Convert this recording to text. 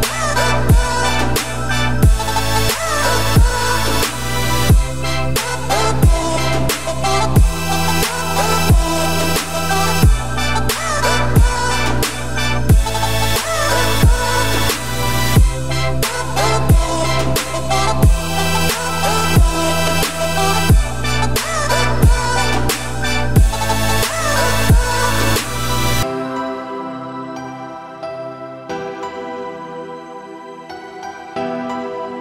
(no speech)